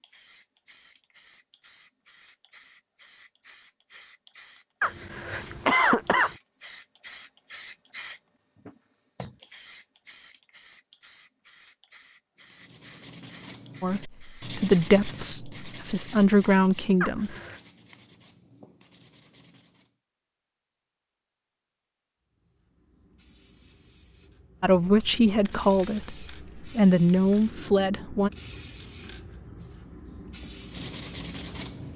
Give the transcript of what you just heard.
To the depths of his underground kingdom. Out of which he had called it, and the gnome fled one.